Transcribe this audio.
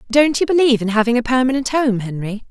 Don't you believe in having a permanent home, Henry?